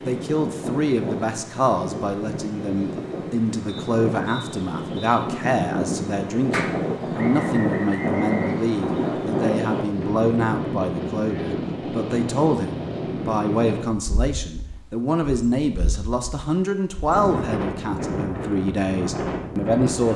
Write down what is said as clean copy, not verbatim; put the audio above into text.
They killed 3 of the best cars by letting them into the Clover aftermath without care as to their drinking, and nothing would make the men believe that they had been blown out by the Clover. But they told him, by way of consolation, that one of his neighbours had lost 112 head of cattle in 3 days. Of any sort